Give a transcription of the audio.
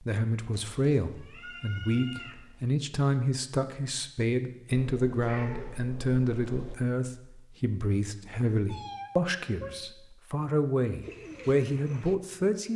The hermit was frail and weak, and each time he stuck his spade into the ground and turned a little earth, he breathed heavily. Bashkirs, far away, where he had bought 30